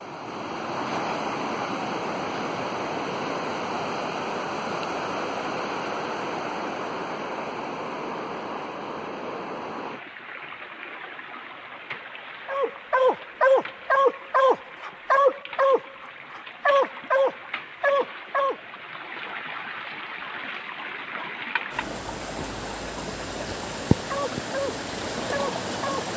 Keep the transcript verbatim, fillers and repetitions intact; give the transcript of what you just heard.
(no speech)